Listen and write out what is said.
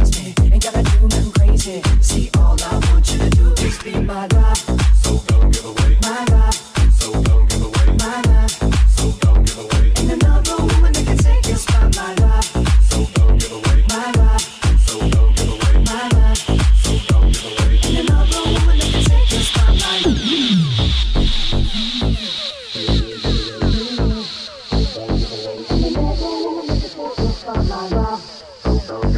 Ain't gotta do nothing crazy. See, all I want you to do is be my love. So don't give away my love. So don't give away my love. So don't give away. Ain't another woman that can take your spot, my love. So don't give away my love. So don't give away my love. So don't give away. Ain't another woman that can take your spot, my love.